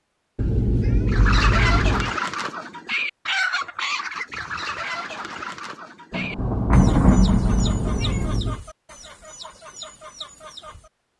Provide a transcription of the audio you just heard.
(no speech)